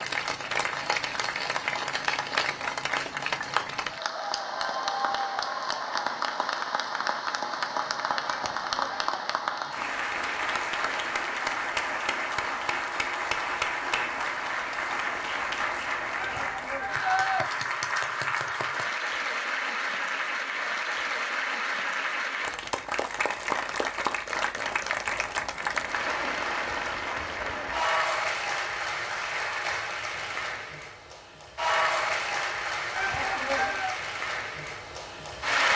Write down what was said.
(no speech)